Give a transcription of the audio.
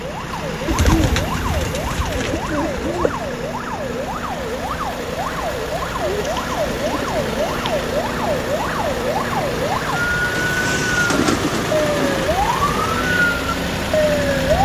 (no speech)